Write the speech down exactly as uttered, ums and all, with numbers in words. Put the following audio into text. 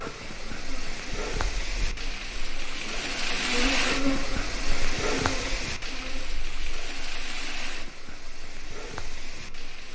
(no speech)